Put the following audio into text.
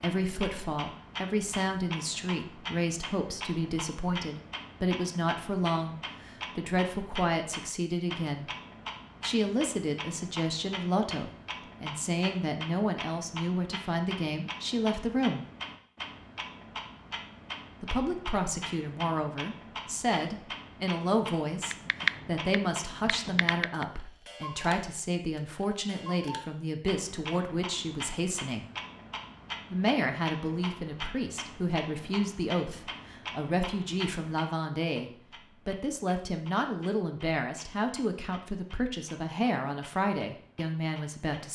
Every footfall, every sound in the street raised hopes to be disappointed, but it was not for long. The dreadful quiet succeeded again. She elicited a suggestion of Lotto, and saying that no one else knew where to find the game, she left the room. The public prosecutor, moreover, said, in a low voice, that they must hush the matter up and try to save the unfortunate lady from the abyss toward which she was hastening. The mayor had a belief in a priest who had refused the oath, a refugee from La Vendée, but this left him not a little embarrassed how to account for the purchase of a hare on a Friday. The young man was about to